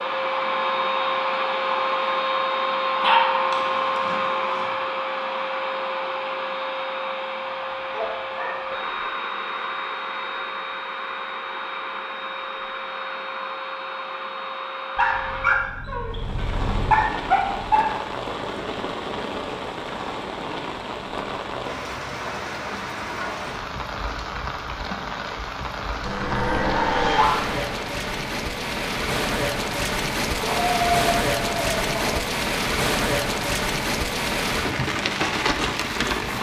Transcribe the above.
(no speech)